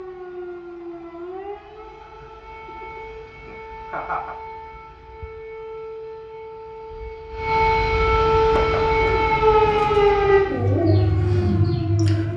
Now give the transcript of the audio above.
(no speech)